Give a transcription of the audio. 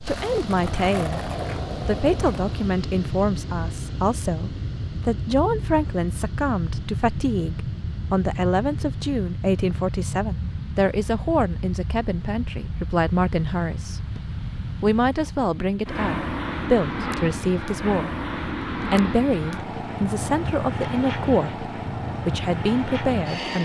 To end my tale, the fatal document informs us also that John Franklin succumbed to fatigue on the 11th of June, 1847. "There is a horn in the cabin pantry," replied Martin Harris. "We might as well bring it out, built to receive his war, and buried in the center of the inner court, which had been prepared